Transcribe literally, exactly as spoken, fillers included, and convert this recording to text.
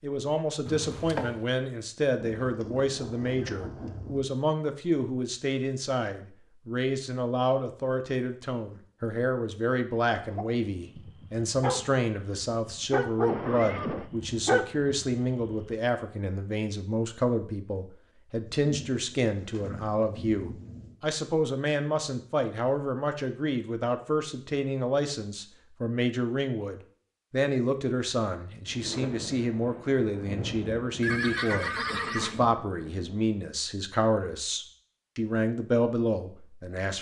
It was almost a disappointment when, instead, they heard the voice of the major, who was among the few who had stayed inside, raised in a loud, authoritative tone. Her hair was very black and wavy, and some strain of the South's chivalric blood, which is so curiously mingled with the African in the veins of most colored people, had tinged her skin to an olive hue. I suppose a man mustn't fight, however much aggrieved, without first obtaining a license from Major Ringwood. Then he looked at her son, and she seemed to see him more clearly than she had ever seen him before. His foppery, his meanness, his cowardice. She rang the bell below and asked